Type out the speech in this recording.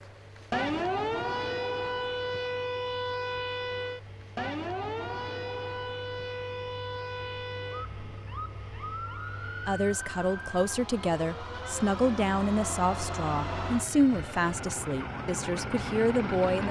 Others cuddled closer together, snuggled down in the soft straw, and soon were fast asleep. Sisters could hear the boy in the